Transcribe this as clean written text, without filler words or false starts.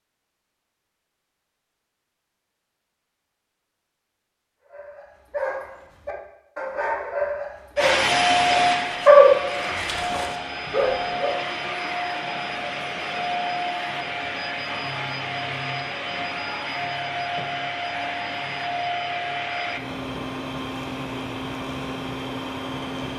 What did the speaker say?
(no speech)